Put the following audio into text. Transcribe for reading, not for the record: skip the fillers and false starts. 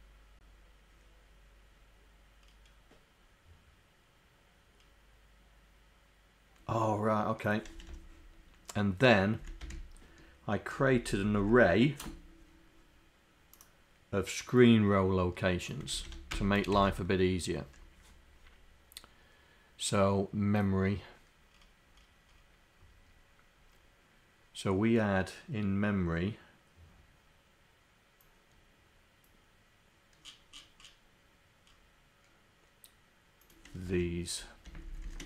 Oh, right, okay. And then I created an array of screen roll locations to make life a bit easier. So memory. So we add in memory these.